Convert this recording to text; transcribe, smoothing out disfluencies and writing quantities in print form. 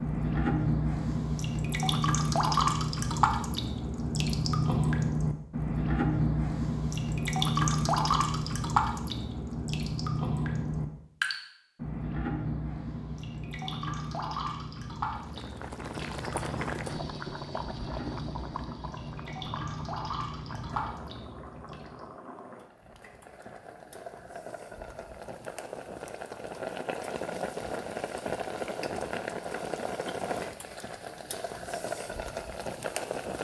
(no speech)